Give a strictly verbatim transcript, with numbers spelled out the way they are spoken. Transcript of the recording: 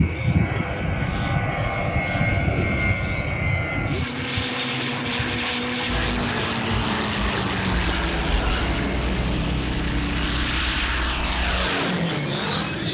(no speech)